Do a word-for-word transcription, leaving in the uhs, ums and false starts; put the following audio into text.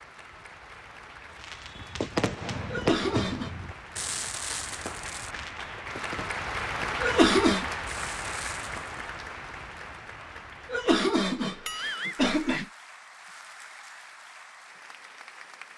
(no speech)